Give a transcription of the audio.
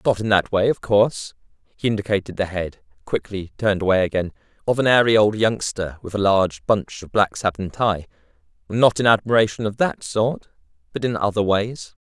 Not in that way, of course. He indicated the head, quickly turned away again, of an airy old youngster with a large bunch of black satin tie. Not in admiration of that sort, but in other ways.